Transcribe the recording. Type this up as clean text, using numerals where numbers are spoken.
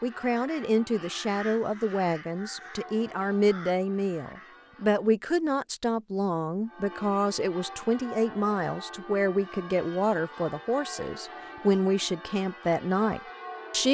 We crowded into the shadow of the wagons to eat our midday meal, but we could not stop long because it was 28 miles to where we could get water for the horses when we should camp that night.